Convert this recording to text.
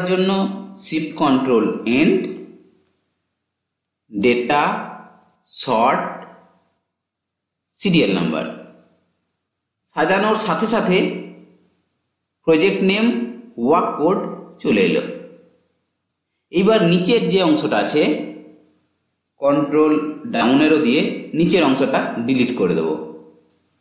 জন্য shift control and, data sort, serial number. সাজানোর সাথে সাথে প্রজেক্ট নেম, ওয়ার্ক কোড চলে এলো। এইবার নিচের যে অংশটা আছে কন্ট্রোল ডাউন অ্যারো দিয়ে নিচের অংশটা ডিলিট করে দেব।